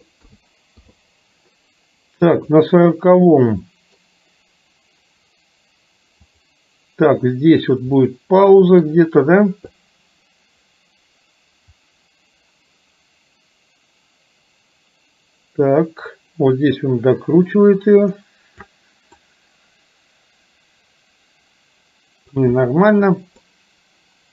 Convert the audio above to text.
Так, на 40-м. Так, здесь вот будет пауза где-то, да? Так, вот здесь он докручивает ее. Нормально.